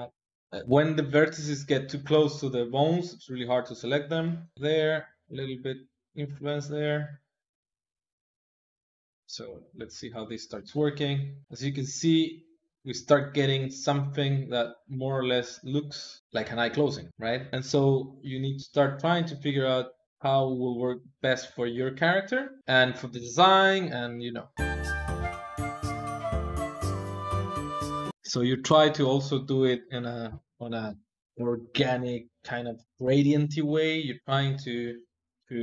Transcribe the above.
when the vertices get too close to the bones, it's really hard to select them. There, a little bit influence there. So let's see how this starts working. As you can see, we start getting something that more or less looks like an eye closing, right? And so you need to start trying to figure out how will work best for your character and for the design, and you know. So you try to also do it in on a organic kind of gradienty way. You're trying to